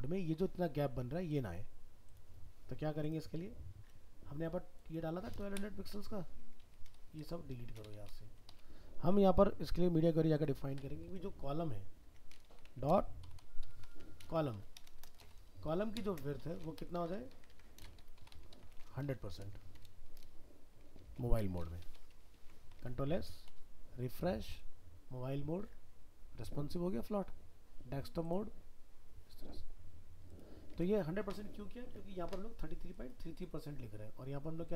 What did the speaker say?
में ये जो इतना गैप बन रहा है ये ना है। तो क्या करेंगे इसके लिए, हमने यहाँ पर ये डाला था 1200 पिक्सल्स का, ये सब डिलीट करो यहाँ से। हम यहाँ पर इसके लिए मीडिया क्वेरी जाकर डिफाइन करेंगे कि जो कॉलम है डॉट कॉलम की जो विड्थ है वो कितना हो जाए 100% मोबाइल मोड में। Control S, refresh, mobile mode responsive हो गया फ्लॉट, डेस्कटॉप मोड इस तरह से। तो ये 100% क्यों किया, क्योंकि यहाँ पर हम लोग 33.33% लिख रहे हैं और यहाँ पर हम लोग